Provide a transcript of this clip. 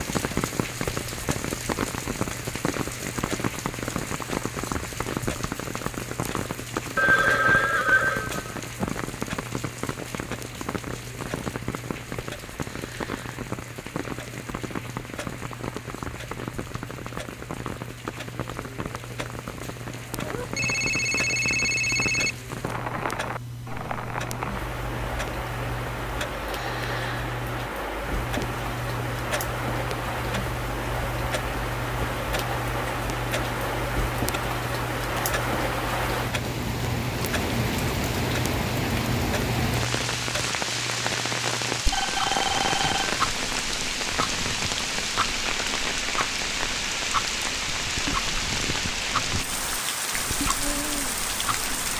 (no speech)